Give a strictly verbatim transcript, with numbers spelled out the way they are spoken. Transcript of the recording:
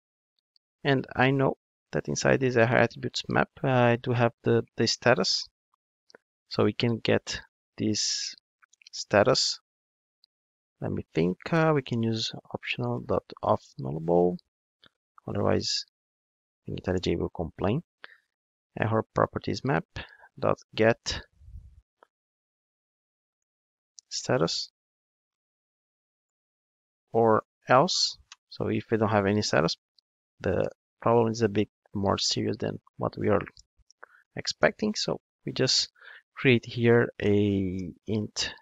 And I know that inside this attributes map, uh, I do have the, the status. So we can get this status. Let me think, uh, we can use optional dot off nullable. Otherwise, IntelliJ will complain. Error properties map dot get status, or else. So if we don't have any status, the problem is a bit more serious than what we are expecting. So we just create here a int